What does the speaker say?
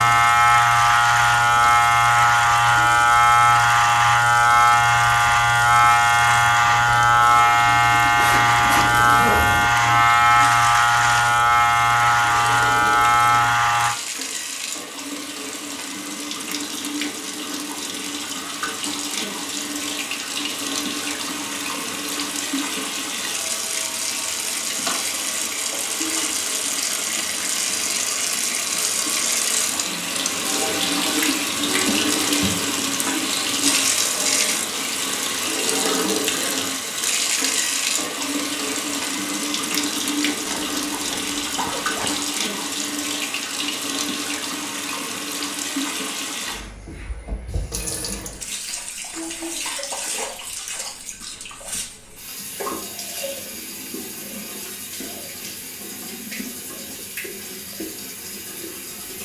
(no speech)